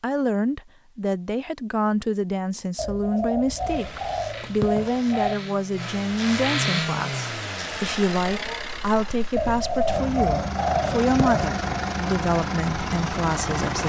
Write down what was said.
I learned that they had gone to the dancing saloon by mistake, believing that it was a genuine dancing class. If you like, I'll take a passport for you, for your mother, development and classes of